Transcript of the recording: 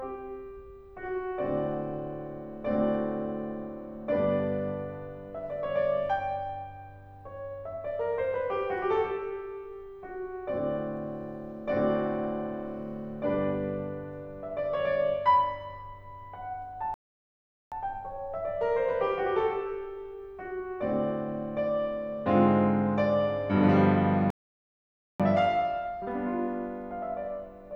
(no speech)